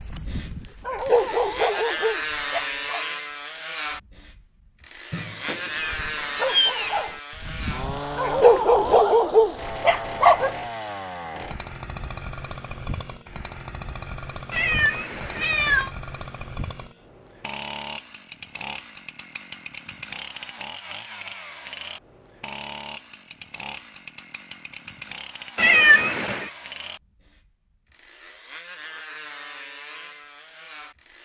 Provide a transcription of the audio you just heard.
(no speech)